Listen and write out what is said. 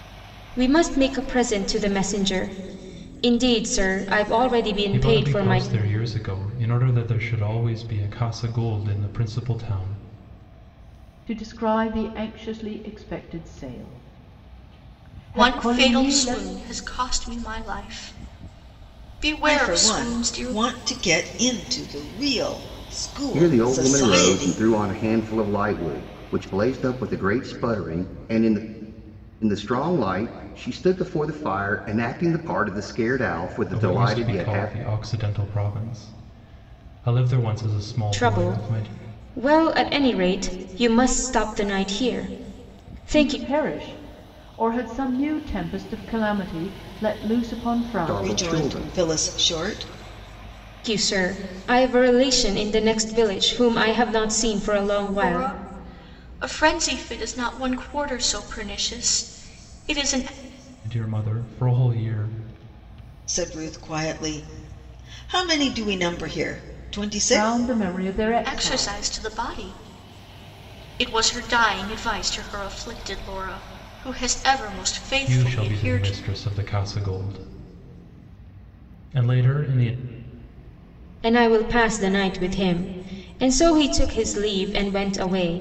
We must make a present to the messenger. Indeed, sir, I've already been paid for my... He bought a big house there years ago, in order that there should always be a Casa Gold in the principal town. To describe the anxiously expected sale. One fatal swoon has cost me my life. Beware of swoons, dear. I, for one, want to get into the real school. Here the old woman arose and threw on a handful of lightwood, which blazed up with a great sputtering, and in the strong light, she stood before the fire, enacting the part of the scared elf with the delighted yet happy. The Occidental Province. I lived there once as a small boy. Well, at any rate, you must stop the night here. Thank you. Perish, or had some new tempest of calamity let loose upon France? Rejoined Phyllis Short. Thank you, sir. I have a relation in the next village whom I have not seen for a long while. A frenzy fit is not 1/4 so pernicious. It is an... Dear mother, for a whole year, said Ruth quietly. How many do we number here? 26? Found the memory of their exercise to the body. It was her dying advice to her afflicted Laura, who has ever most faithfully adhered to... You shall be the mistress of the Casa Gold. And later, in the... And I will pass the night with him. And so he took his leave and went away.